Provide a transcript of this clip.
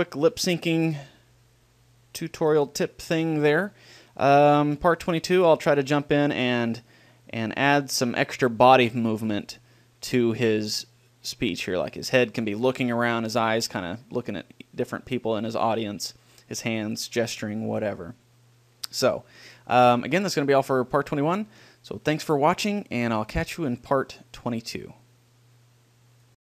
quick lip syncing tutorial tip thing there. Part 22, I'll try to jump in and add some extra body movement to his speech here. Like his head can be looking around, his eyes kind of looking at different people in his audience, his hands gesturing, whatever. So again, that's going to be all for part 21. So thanks for watching, and I'll catch you in part 22.